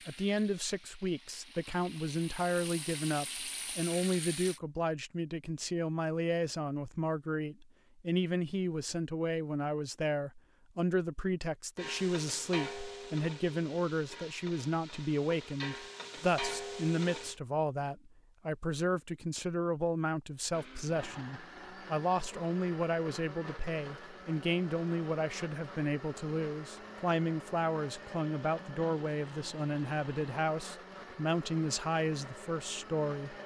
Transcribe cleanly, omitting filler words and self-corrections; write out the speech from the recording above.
At the end of 6 weeks, the Count was entirely given up, and only the Duke obliged me to conceal my liaison with Marguerite, and even he was sent away when I was there, under the pretext that she was asleep, and had given orders that she was not to be awakened. Thus, in the midst of all that, I preserved a considerable amount of self-possession. I lost only what I was able to pay, and gained only what I should have been able to lose. Climbing flowers clung about the doorway of this uninhabited house, mounting as high as the first story.